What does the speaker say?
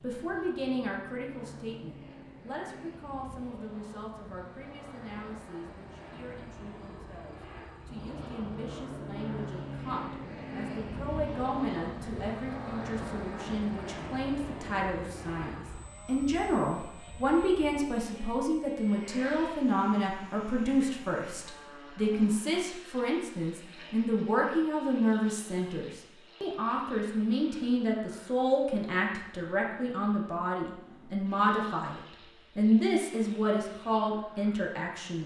Before beginning our critical statement, let us recall some of the results of our previous analyses which here intrude themselves, to use the ambitious language of Kant as the prolegomena to every future solution which claims the title of science. In general, one begins by supposing that the material phenomena are produced first. They consist, for instance, in the working of the nervous centers. Many authors maintain that the soul can act directly on the body and modify it, and this is what is called interaction.